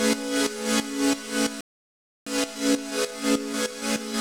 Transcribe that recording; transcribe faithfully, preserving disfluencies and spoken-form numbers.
(no speech)